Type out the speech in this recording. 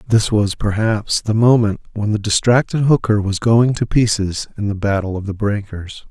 This was perhaps the moment when the distracted hooker was going to pieces in the Battle of the Breakers.